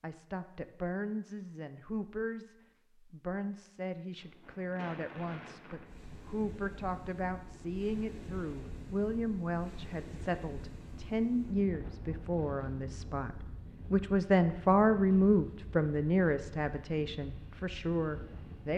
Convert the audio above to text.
I stopped at Burns's and Hooper's. Burns said he should clear out at once, but Hooper talked about seeing it through. William Welch had settled 10 years before on this spot, which was then far removed from the nearest habitation. For sure, they